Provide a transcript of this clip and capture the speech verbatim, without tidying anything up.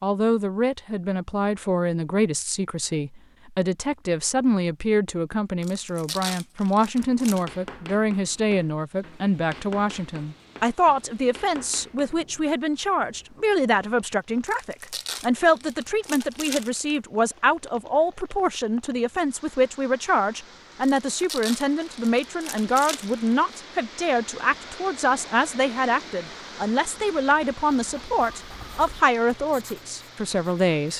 Although the writ had been applied for in the greatest secrecy, a detective suddenly appeared to accompany Mister O'Brien from Washington to Norfolk during his stay in Norfolk and back to Washington. I thought of the offense with which we had been charged, merely that of obstructing traffic, and felt that the treatment that we had received was out of all proportion to the offense with which we were charged, and that the superintendent, the matron, and guards would not have dared to act towards us as they had acted, unless they relied upon the support of higher authorities. For several days,